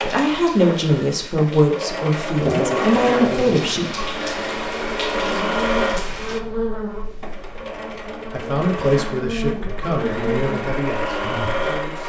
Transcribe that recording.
I have no genius for woods or fields, and I am afraid of sheep. I found a place where the ship could come and be near the heavy ice.